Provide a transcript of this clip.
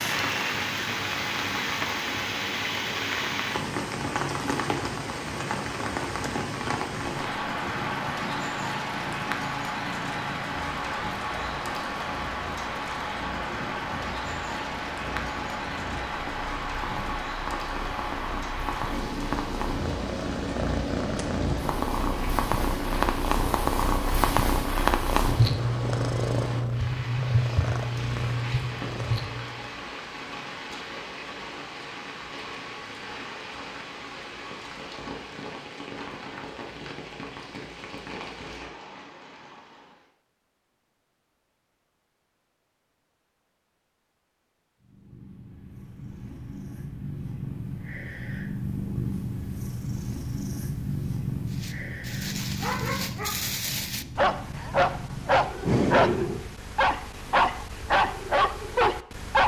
(no speech)